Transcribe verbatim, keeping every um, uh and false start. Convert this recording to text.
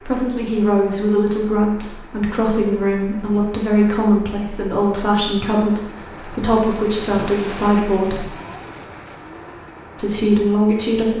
Presently he rose with a little grunt, and crossing the room unlocked a very commonplace and old-fashioned cupboard, the top of which served as a sideboard. The latitude and longitude of the